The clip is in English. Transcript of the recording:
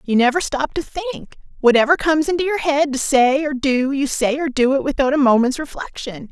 You never stop to think. Whatever comes into your head to say or do, you say or do it without a moment's reflection.